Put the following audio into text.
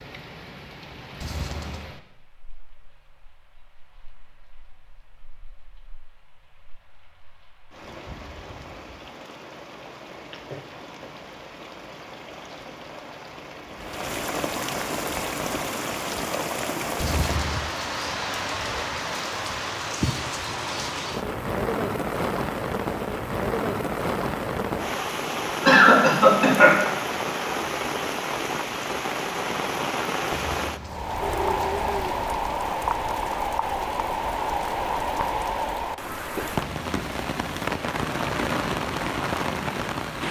(no speech)